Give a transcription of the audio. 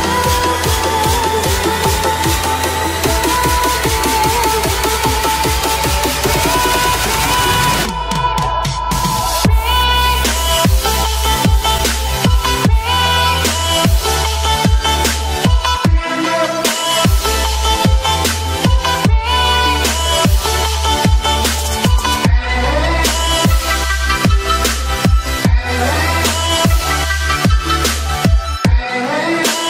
(no speech)